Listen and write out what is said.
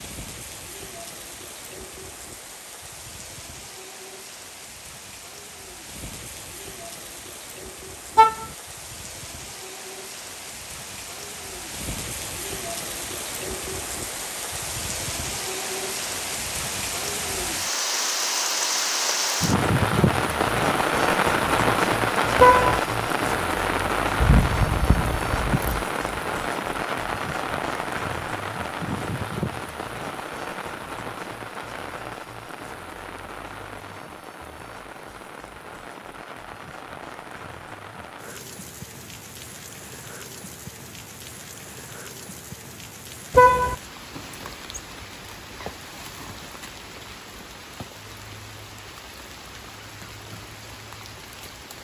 (no speech)